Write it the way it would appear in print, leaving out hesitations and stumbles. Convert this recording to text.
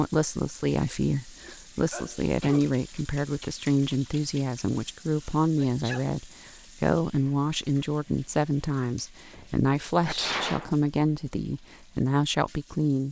Listlessly, I fear. Listlessly, at any rate, compared with the strange enthusiasm which grew upon me as I read, "Go and wash in Jordan 7 times, and thy flesh shall come again to thee, and thou shalt be clean.